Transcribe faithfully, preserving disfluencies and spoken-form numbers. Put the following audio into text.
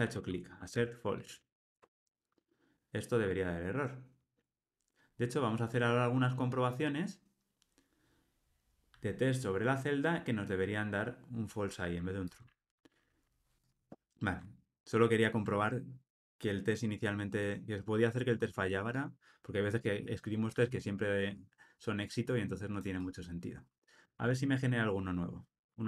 he hecho clic, assert false. Esto debería dar error. De hecho, vamos a hacer ahora algunas comprobaciones de test sobre la celda que nos deberían dar un false ahí en vez de un true. Vale, solo quería comprobar que el test inicialmente, que podía hacer que el test fallara, porque hay veces que escribimos test que siempre son éxito y entonces no tiene mucho sentido. A ver si me genera alguno nuevo.